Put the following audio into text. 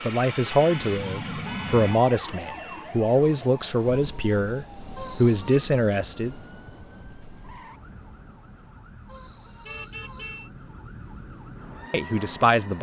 But life is hard to live for a modest man who always looks for what is pure, who is disinterested, who despises the